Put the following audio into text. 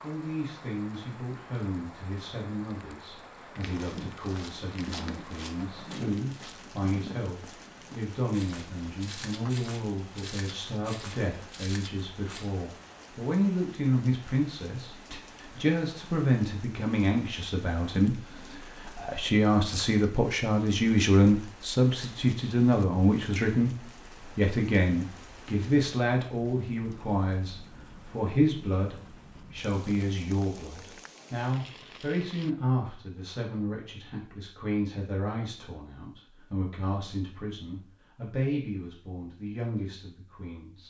All these things he brought home to his 7 mothers, as he loved to call the 7 young queens, who, by his help, lived on in their dungeon when all the world thought they had starved to death ages before. But when he looked in on his princess, just to prevent her becoming anxious about him, she asked to see the potsherd as usual and substituted another on which was written, "Yet again, give this lad all he requires, for his blood shall be as your blood." Now, very soon after the 7 wretched hapless queens had their eyes torn out and were cast into prison, a baby was born to the youngest of the queens.